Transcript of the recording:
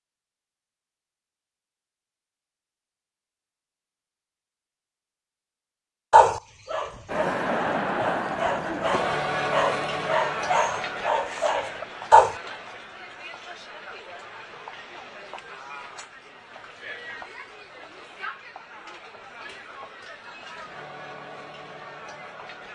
(no speech)